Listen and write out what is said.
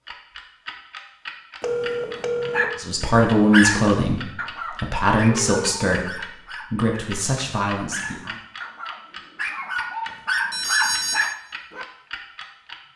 It was part of a woman's clothing, a patterned silk skirt, gripped with such violence.